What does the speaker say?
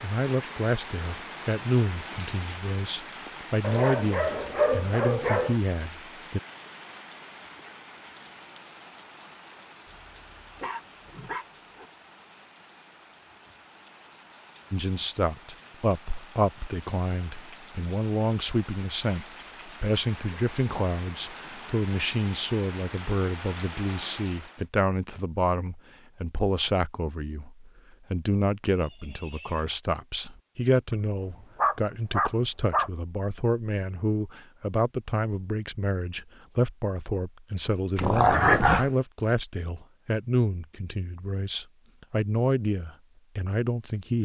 When I left Glassdale at noon, continued Rose, I'd no idea, and I don't think he had. The engines stopped. Up they climbed, in one long sweeping ascent, passing through drifting clouds, till the machine soared like a bird above the blue sea, get down into the bottom, and pull a sack over you. And do not get up until the car stops. He got into close touch with a Barthorpe man who, about the time of Brake's marriage, left Barthorpe and settled in London. I left Glassdale at noon, continued Bryce. I'd no idea, and I don't think he